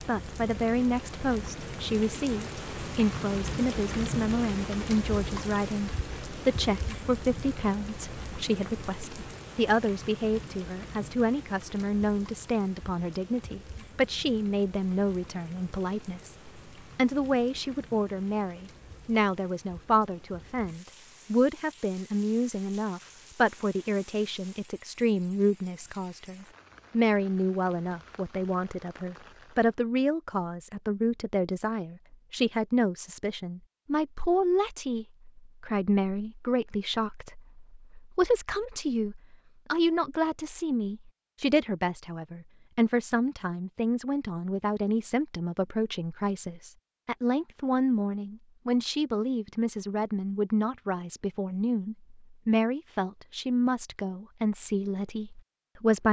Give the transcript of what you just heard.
but by the very next post she received, enclosed in a business memorandum in George's writing, the cheque for £50 she had requested. The others behaved to her as to any customer known to stand upon her dignity, but she made them no return in politeness, and the way she would order Mary, now there was no father to offend, would have been amusing enough but for the irritation its extreme rudeness caused her. Mary knew well enough what they wanted of her, but of the real cause at the root of their desire she had no suspicion. "My poor Letty!" cried Mary, greatly shocked. "What has come to you? Are you not glad to see me?" She did her best, however, and for some time things went on without any symptom of approaching crisis. At length one morning, when she believed Mrs. Redmond would not rise before noon, Mary felt she must go and see Letty. It was by